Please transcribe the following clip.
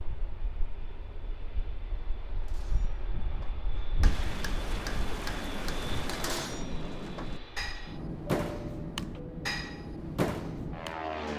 (no speech)